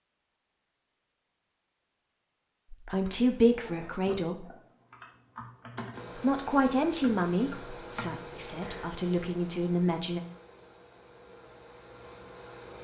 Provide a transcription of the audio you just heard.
I'm too big for a cradle. Not quite empty, Mummy, Spike said after looking into an imaginary...